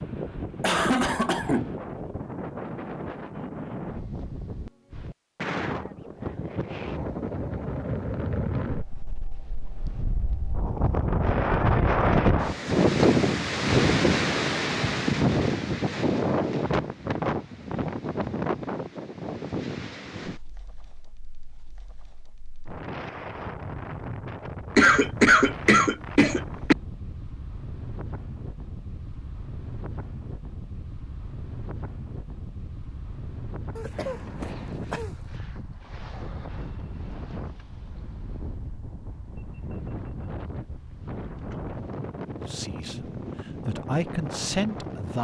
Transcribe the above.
That I consent